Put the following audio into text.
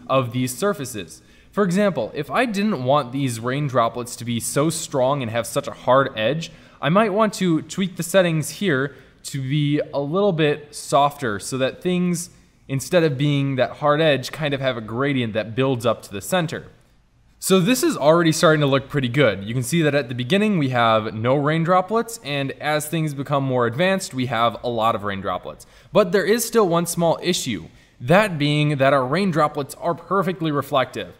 of these surfaces. For example, if I didn't want these rain droplets to be so strong and have such a hard edge, I might want to tweak the settings here to be a little bit softer so that things, instead of being that hard edge, kind of have a gradient that builds up to the center. So this is already starting to look pretty good. You can see that at the beginning we have no rain droplets, and as things become more advanced we have a lot of rain droplets. But there is still one small issue, that being that our rain droplets are perfectly reflective.